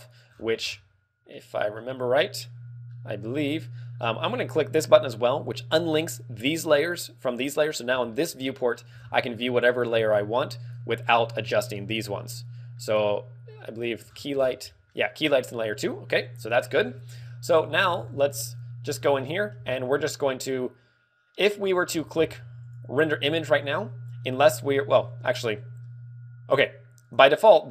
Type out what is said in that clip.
which, if I remember right, I believe, I'm going to click this button as well, which unlinks these layers from these layers. So now in this viewport, I can view whatever layer I want without adjusting these ones. So I believe key light, yeah, key light's in layer 2. Okay, so that's good. So now let's just go in here, and we're just going to, if we were to click render image right now, unless we're, well, actually, okay, by default,